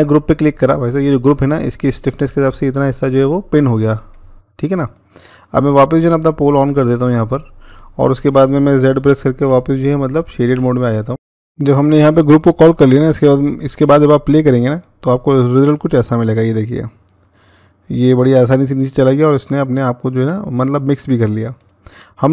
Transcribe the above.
Group पे click करा वैसे ये जो ग्रुप है ना इसकी स्टिफनेस के हिसाब से इतना हिस्सा जो है वो पिन हो गया, ठीक है ना। अब मैं वापस जो है अपना पोल ऑन कर देता हूँ यहाँ पर, और उसके बाद में मैं Z प्रेस करके वापस जो है मतलब शेडेड मोड में आ जाता हूँ। जब हमने यहाँ पे ग्रुप को कॉल कर लिया ना, इसके बाद जब आप प्ले करेंगे ना तो आपको रिजल्ट कुछ ऐसा मिलेगा। ये देखिए, ये बड़ी आसानी से नीचे चला गया और इसने अपने आप को जो है ना मतलब मिक्स भी कर लिया। हम